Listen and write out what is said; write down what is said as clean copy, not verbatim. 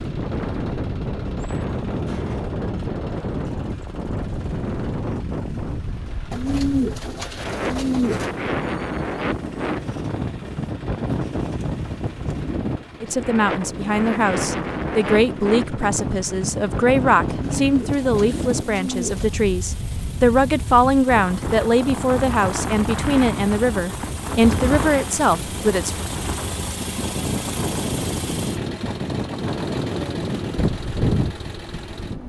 Of the mountains behind their house, the great bleak precipices of gray rock seemed through the leafless branches of the trees, the rugged falling ground that lay before the house and between it and the river itself with its